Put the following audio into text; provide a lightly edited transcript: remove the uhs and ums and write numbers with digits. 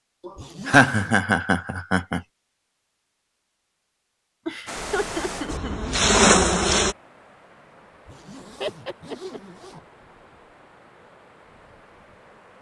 (no speech)